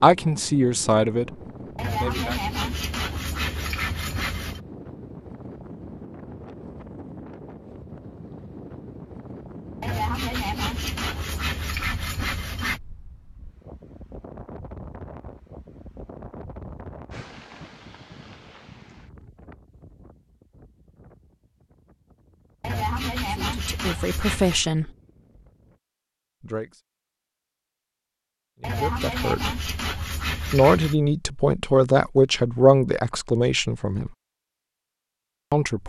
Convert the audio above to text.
I can see your side of it. Maybe not. Every profession. Drakes. He whipped at hurt. Nor did he need to point toward that which had wrung the exclamation from him. Counterpoint.